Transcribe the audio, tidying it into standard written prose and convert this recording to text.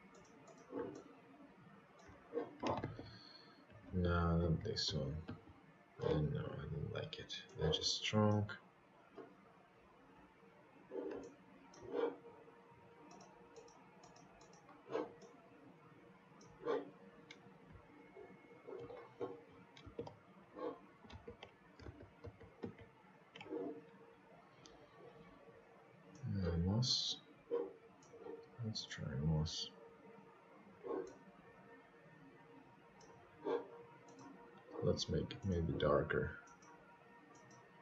No, not this one. No, I don't like it. They're just strong. Moss. Let's try moss. Let's make it maybe darker.